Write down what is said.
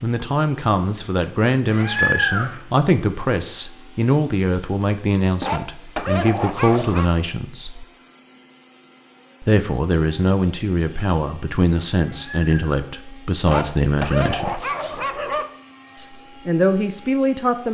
When the time comes for that grand demonstration, I think the press in all the earth will make the announcement and give the call to the nations. Therefore, there is no interior power between the sense and intellect besides the imagination. And though he speedily taught them